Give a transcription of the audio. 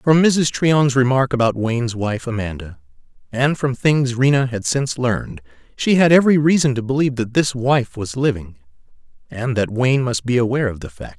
From Mrs. Treon's remark about Wayne's wife Amanda, and from things Rena had since learned, she had every reason to believe that this wife was living, and that Wayne must be aware of the fact.